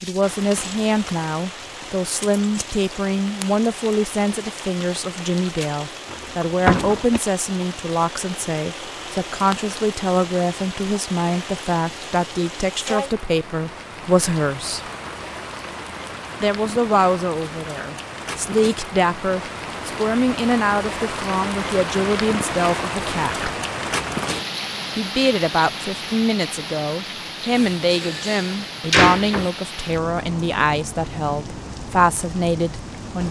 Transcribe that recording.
It was in his hand now, those slim, tapering, wonderfully sensitive fingers of Jimmy Dale that were an open sesame to locks and safe, subconsciously telegraphing to his mind the fact that the texture of the paper was hers. There was the Wowzer over there, sleek, dapper, squirming in and out of the throng with the agility and stealth of a cat. He beat it about 15 minutes ago, him and Dago Jim, a dawning look of terror in the eyes that held, fascinated,